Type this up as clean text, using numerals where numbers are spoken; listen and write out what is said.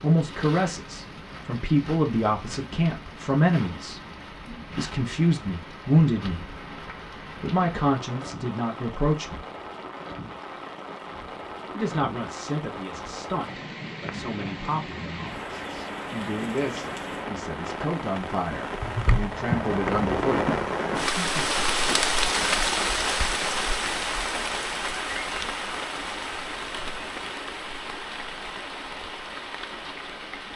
almost caresses, from people of the opposite camp, from enemies. This confused me, wounded me, but my conscience did not reproach me. He does not run sympathy as a stunt, like so many popular novels. In doing this, he set his coat on fire, and he trampled it underfoot.